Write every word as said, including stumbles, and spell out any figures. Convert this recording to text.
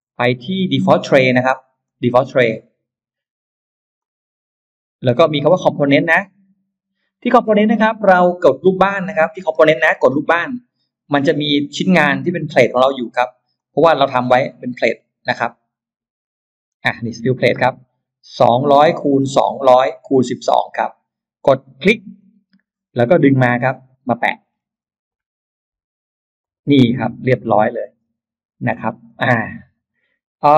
ไปที่ default tray นะครับ default tray แล้วก็มีคำว่า component นะที่ component นะครับเรากดรูปบ้านนะครับที่ component นะกดรูปบ้านมันจะมีชิ้นงานที่เป็นเพลทของเราอยู่ครับเพราะว่าเราทำไว้เป็นเพลทนะครับอ่ะ display plate ครับสองร้อยคูณสองร้อยคูณสิบสองครับกดคลิกแล้วก็ดึงมาครับมาแปะนี่ครับเรียบร้อยเลยนะครับอ่า